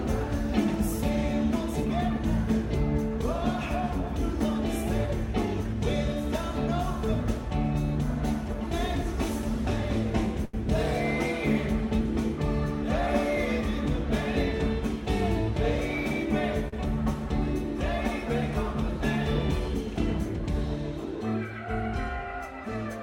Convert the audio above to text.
(no speech)